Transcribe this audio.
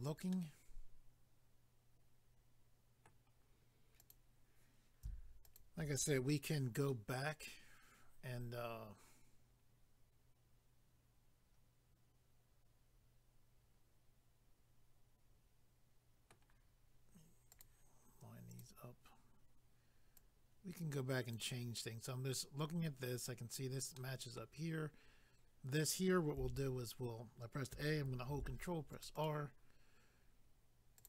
Looking. Like I said, we can go back and line these up. We can go back and change things. So I'm just looking at this. I can see this matches up here. This here, what we'll do is I pressed A, I'm going to hold Control, press R.